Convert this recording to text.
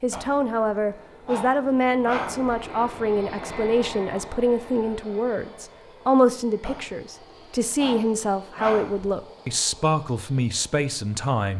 His tone, however, was that of a man not so much offering an explanation as putting a thing into words, almost into pictures, to see himself how it would look. Sparkle for me space and time.